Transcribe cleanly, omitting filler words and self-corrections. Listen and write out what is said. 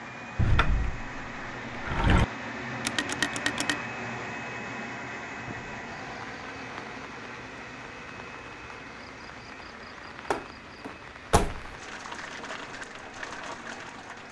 (no speech)